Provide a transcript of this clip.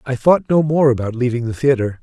I thought no more about leaving the theater.